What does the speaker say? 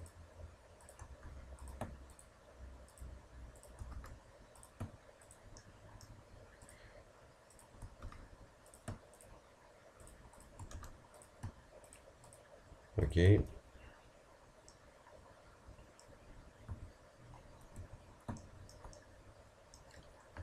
Ok.